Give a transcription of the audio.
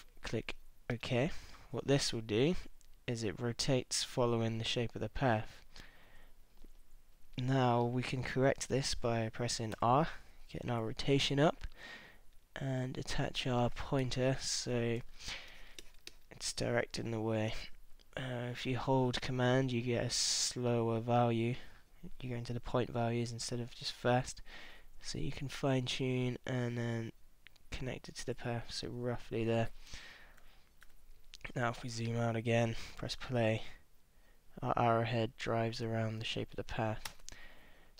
click OK. What this will do is it rotates following the shape of the path. Now we can correct this by pressing R, getting our rotation up, and attach our pointer so it's directing the way. If you hold command, you get a slower value. You go into the point values instead of just fast, so you can fine tune and then connect it to the path, so roughly there. Now if we zoom out again, press play, our arrowhead drives around the shape of the path.